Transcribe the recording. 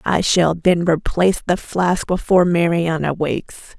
I shall then replace the flask before Mariana wakes.